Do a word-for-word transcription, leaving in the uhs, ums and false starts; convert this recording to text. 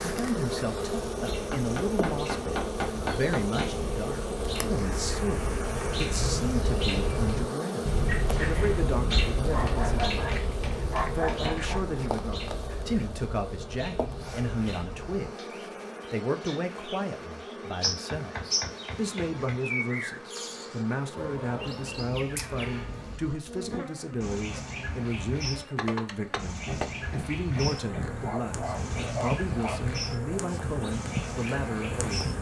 found himself tucked up in a little moss pit, very much in the dark. Oh, and soon it seemed to be underground. I'm afraid the doctor would never consider it, but I'm sure that he would not. Timmy took off his jacket and hung it on a twig. They worked away quietly by themselves. Dismayed by his reverses, the master adapted the style of his fighting to his physical disabilities and resumed his career of victory, defeating Norton at last, Bobby Wilson, and Levi Cohen, the latter of